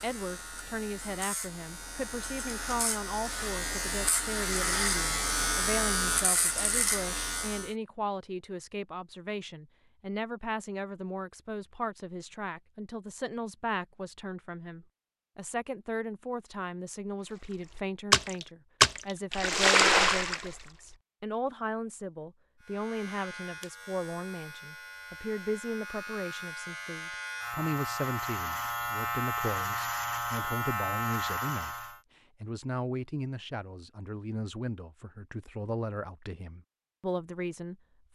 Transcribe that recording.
Edward, turning his head after him, could perceive him crawling on all fours with the dexterity of an Indian, availing himself of every bush and inequality to escape observation, and never passing over the more exposed parts of his track until the sentinel's back was turned from him. A second, third, and fourth time the signal was repeated fainter and fainter, as if at a greater and greater distance. An old Highland sibyl, the only inhabitant of this forlorn mansion, appeared busy in the preparation of some food. Tommy was 17, worked in the quarries, went home to borrow news every night, and was now waiting in the shadows under Lena's window for her to throw the letter out to him. Full of the reason,